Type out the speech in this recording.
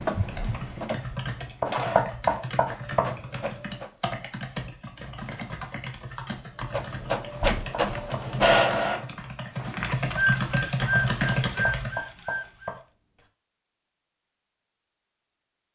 (no speech)